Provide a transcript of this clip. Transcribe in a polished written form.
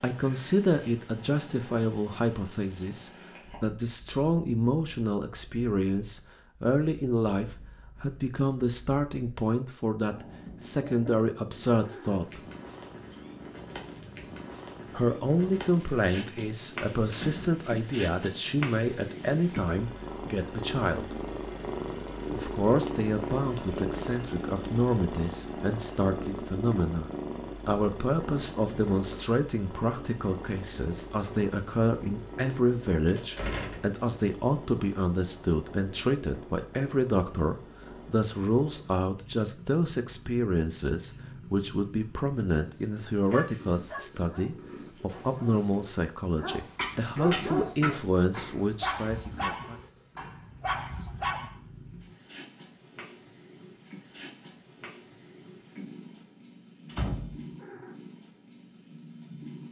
I consider it a justifiable hypothesis that the strong emotional experience early in life had become the starting point for that secondary absurd thought. Her only complaint is a persistent idea that she may at any time get a child. Of course, they abound with eccentric abnormities and startling phenomena. Our purpose of demonstrating practical cases as they occur in every village and as they ought to be understood and treated by every doctor thus rules out just those experiences which would be prominent in a theoretical study of abnormal psychology. A helpful influence which psychical